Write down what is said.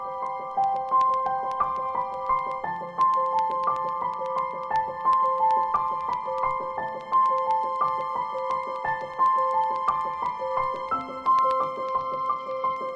(no speech)